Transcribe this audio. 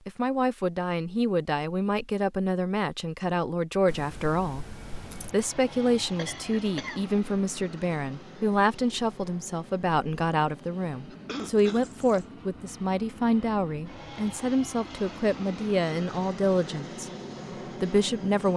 If my wife would die and he would die, we might get up another match and cut out Lord George after all. This speculation was too deep, even for Mr. de Baron, who laughed and shuffled himself about and got out of the room. So he went forth with this mighty fine dowry, and set himself to equip Medea in all diligence. The bishop never